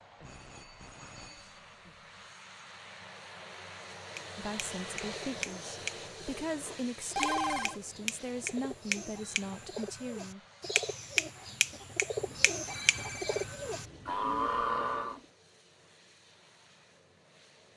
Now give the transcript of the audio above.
By sensible figures, because in exterior existence there is nothing that is not material.